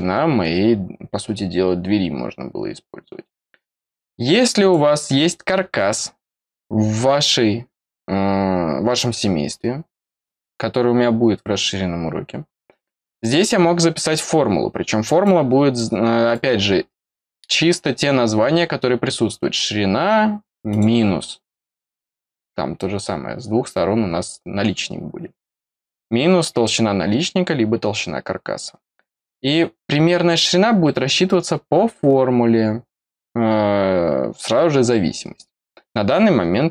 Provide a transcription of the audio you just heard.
на моей, по сути дела, двери можно было использовать. Если у вас есть каркас в вашем семействе, который у меня будет в расширенном уроке, здесь я мог записать формулу. Причем формула будет, опять же, чисто те названия, которые присутствуют. Ширина минус. Там то же самое. С двух сторон у нас наличник будет. Минус толщина наличника, либо толщина каркаса. И примерная ширина будет рассчитываться по формуле. Сразу же зависимость. На данный момент